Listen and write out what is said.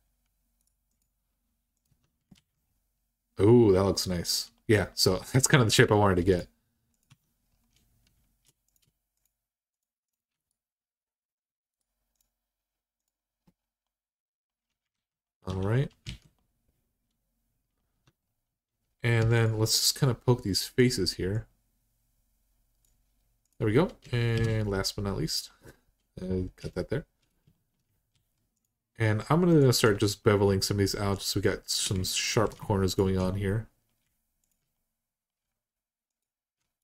Ooh, that looks nice. Yeah, so that's kind of the shape I wanted to get. All right. And then let's just kind of poke these faces here. There we go. And last but not least, cut that there. And I'm going to start just beveling some of these out so we got some sharp corners going on here.